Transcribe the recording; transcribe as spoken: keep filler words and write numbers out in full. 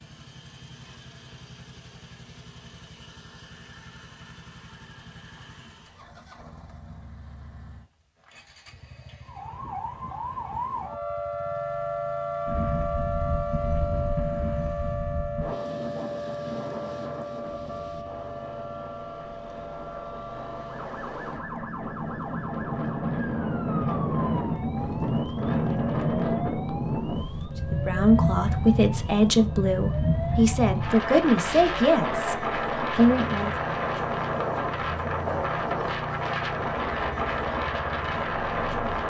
Brown cloth with its edge of blue. He said, "For goodness sake, yes." Henry answered,